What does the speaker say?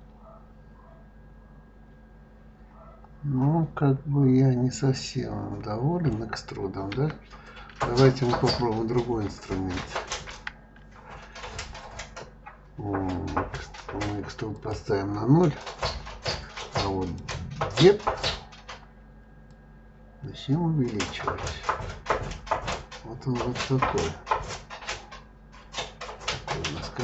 Ну, как бы я не совсем доволен экструдом, да? Давайте мы попробуем другой инструмент. Мы экструд поставим на 0. А вот деп начнем увеличивать. Вот он вот такой.